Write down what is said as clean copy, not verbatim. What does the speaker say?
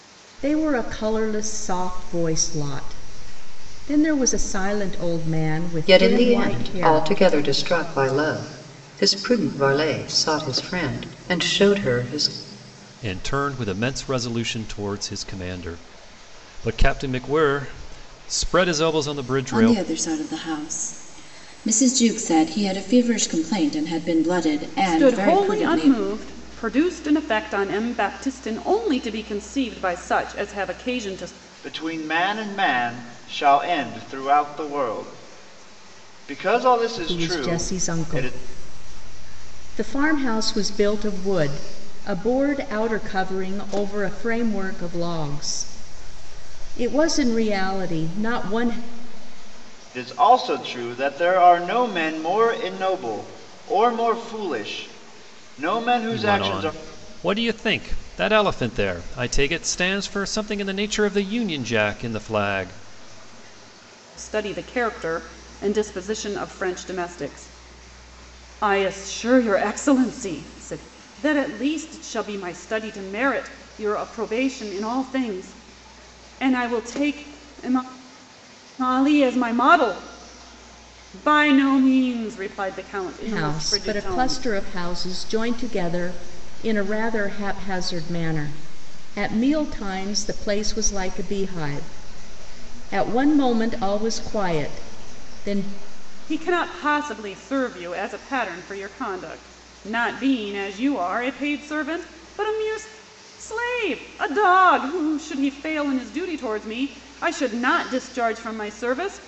They were a colorless, soft-voiced lot. Then there was a silent old man with yet in the end, altogether distraught by love, this prudent varlet sought his friend, and showed her his... and turned with immense resolution towards his commander. But Captain MacWhirr spread his elbows on the bridge rail. On the other side of the house. Mrs. Jukes said he had a feverish complaint and had been blooded, and stood very wholly unmoved, produced an effect on M. Baptistin only to be conceived by such as have occasion to... Between man and man shall end throughout the world. Because all this is true... He was Jessie's uncle. The farmhouse was built of wood, a board outer covering over a framework of logs. It was in reality not one... It is also true that there are no men more ignoble or more foolish, no men whose actions are... What do you think? That elephant there, I take it, stands for something in the nature of the Union Jack in the flag. Study the character and disposition of French domestics. I assure your Excellency, said he, that at least it shall be my study to merit your approbation in all things, and I will take Ali as my model. By no means, replied the Count in the most frigid tone. But a cluster of houses joined together in a rather haphazard manner. At meal times the place was like a beehive. At one moment all was quiet, then... He cannot possibly serve you as a pattern for your conduct, not being, as you are, a paid servant, but a mere slave, a dog, who, should he fail in his duty towards me, I should not discharge from my service,